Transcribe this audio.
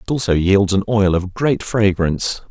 It also yields an oil of great fragrance.